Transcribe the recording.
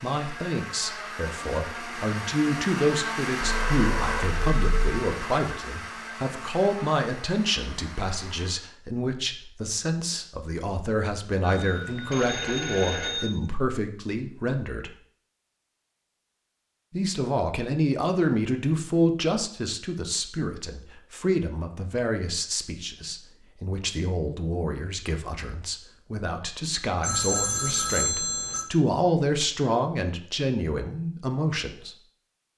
My thanks, therefore, are due to those critics who, either publicly or privately, have called my attention to passages in which the sense of the author has been either incorrectly or imperfectly rendered. Least of all can any other meter do full justice to the spirit and freedom of the various speeches in which the old warriors give utterance, without disguise or restraint, to all their strong and genuine emotions.